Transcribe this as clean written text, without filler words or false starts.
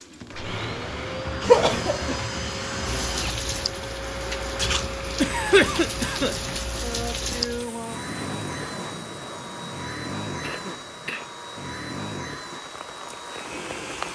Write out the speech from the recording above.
(no speech)